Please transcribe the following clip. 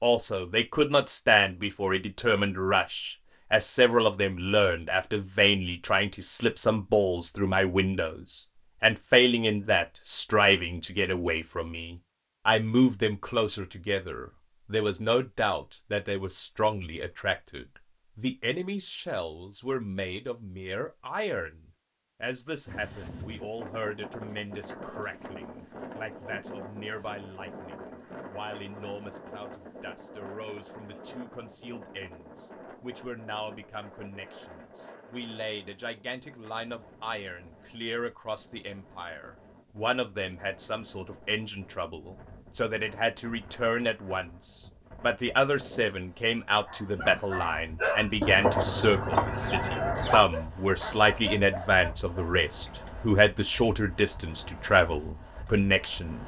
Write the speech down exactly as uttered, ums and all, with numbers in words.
Also, they could not stand before a determined rush, as several of them learned after vainly trying to slip some balls through my windows, and failing in that, striving to get away from me. I moved them closer together. There was no doubt that they were strongly attracted. The enemy's shells were made of mere iron. As this happened, we all heard a tremendous crackling, like that of nearby lightning, while enormous clouds of dust arose from the two concealed ends, which were now become connections. We laid a gigantic line of iron clear across the Empire. One of them had some sort of engine trouble, so that it had to return at once. But the other seven came out to the battle line and began to circle the city. Some were slightly in advance of the rest, who had the shorter distance to travel. Connections